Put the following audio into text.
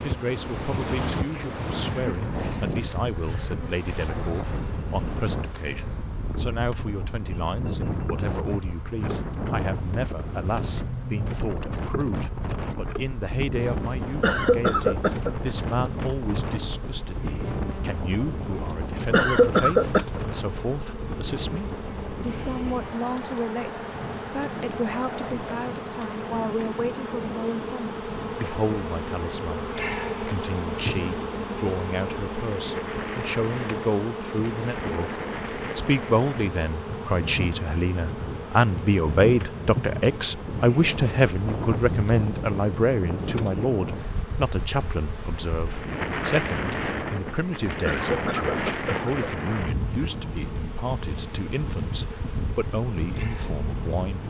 "His Grace will probably excuse you from swearing, at least I will," said Lady Delacour, "on the present occasion: so now for your 20 lines, in whatever order you please." "I have never, alas! been thought a prude; but in the heyday of my youth and gaiety, this man always disgusted me. Can you, who are a defender of the faith, and so forth, assist me?" "It is somewhat long to relate, but it will help to beguile the time while we are waiting for the morrow's summons. Behold my talisman," continued she, drawing out her purse, and showing the gold through the network. "Speak boldly, then," cried she to Helena, "and be obeyed. Dr. X, I wish to heaven you could recommend a librarian to my lord, not a chaplain, observe. Second, in the primitive days of the church, the Holy Communion used to be imparted to infants, but only in the form of wine.